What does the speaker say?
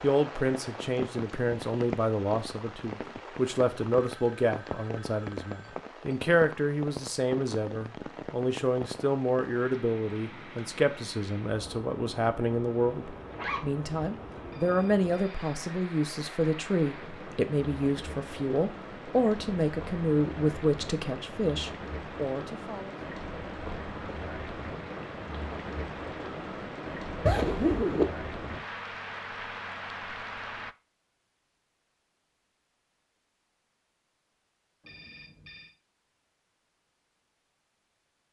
The old prince had changed in appearance only by the loss of a tooth, which left a noticeable gap on one side of his mouth. In character, he was the same as ever, only showing still more irritability and skepticism as to what was happening in the world. Meantime, there are many other possible uses for the tree. It may be used for fuel, or to make a canoe with which to catch fish, or to follow.